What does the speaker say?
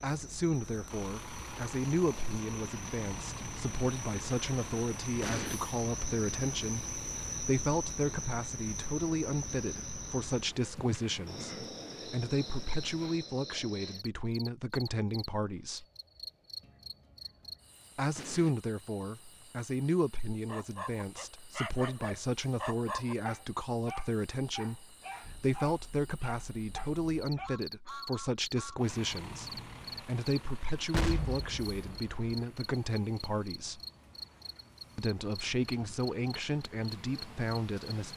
As soon, therefore, as a new opinion was advanced, supported by such an authority as to call up their attention, they felt their capacity totally unfitted for such disquisitions, and they perpetually fluctuated between the contending parties. As soon, therefore, as a new opinion was advanced, supported by such an authority as to call up their attention, they felt their capacity totally unfitted for such disquisitions, and they perpetually fluctuated between the contending parties. Of shaking so ancient and deep-founded an